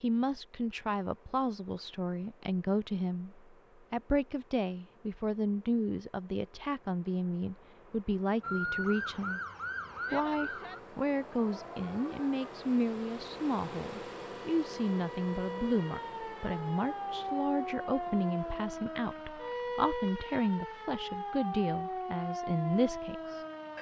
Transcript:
he must contrive a plausible story and go to him. At break of day, before the news of the attack on Viamede would be likely to reach him. Why, where it goes in, it makes merely a small hole. You see nothing but a blue mark, but a much larger opening in passing out, often tearing the flesh a good deal, as in this case.